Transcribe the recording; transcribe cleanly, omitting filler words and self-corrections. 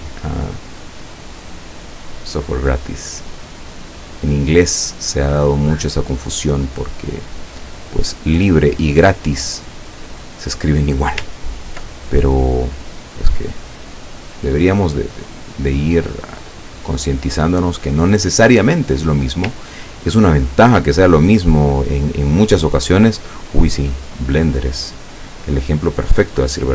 software gratis. En inglés se ha dado mucho esa confusión porque pues libre y gratis se escriben igual, pero pues que deberíamos de ir concientizándonos que no necesariamente es lo mismo. Es una ventaja que sea lo mismo en muchas ocasiones. Uy, sí, Blender es el ejemplo perfecto de decir,